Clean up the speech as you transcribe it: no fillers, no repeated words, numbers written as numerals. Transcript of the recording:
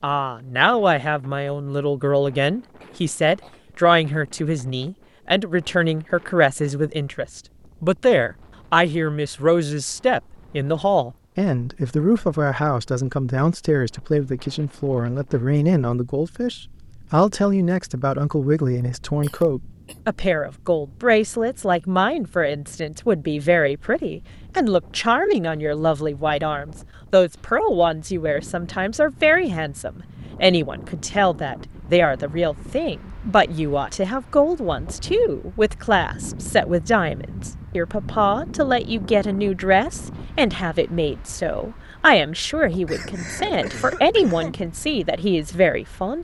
"Ah, now I have my own little girl again," he said, drawing her to his knee and returning her caresses with interest. "But there, I hear Miss Rose's step in the hall. And if the roof of our house doesn't come downstairs to play with the kitchen floor and let the rain in on the goldfish, I'll tell you next about Uncle Wiggily and his torn coat." "A pair of gold bracelets like mine, for instance, would be very pretty and look charming on your lovely white arms. Those pearl ones you wear sometimes are very handsome. Anyone could tell that they are the real thing. But you ought to have gold ones, too, with clasps set with diamonds. Your papa to let you get a new dress and have it made so. I am sure he would consent, for anyone can see that he is very fond